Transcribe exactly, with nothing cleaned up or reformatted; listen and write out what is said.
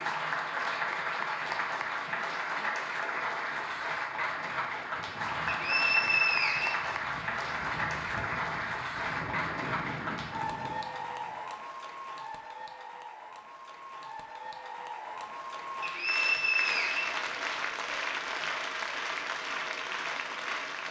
(no speech)